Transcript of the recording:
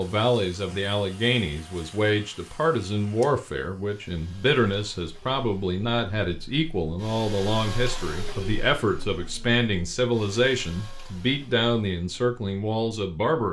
valleys of the Alleghenies was waged a partisan warfare which in bitterness has probably not had its equal in all the long history of the efforts of expanding civilization to beat down the encircling walls of barbarism.